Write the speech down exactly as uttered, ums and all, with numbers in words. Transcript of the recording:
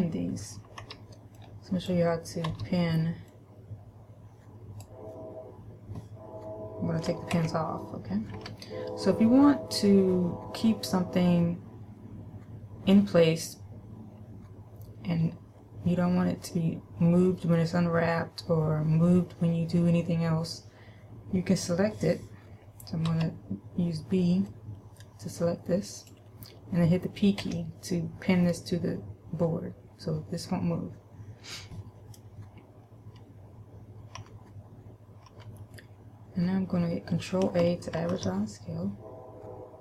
these. So I'm going to show you how to pin. I'm going to take the pins off, okay? So if you want to keep something in place and you don't want it to be moved when it's unwrapped or moved when you do anything else, you can select it. So I'm going to use B to select this and then hit the P key to pin this to the board so this won't move. And now I'm going to hit Control A to average on scale.